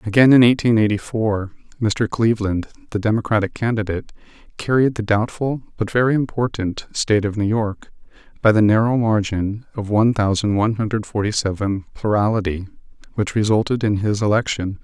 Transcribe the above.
Again in 1884, Mr. Cleveland, the Democratic candidate, carried the doubtful but very important state of New York by the narrow margin of 1,147 plurality, which resulted in his election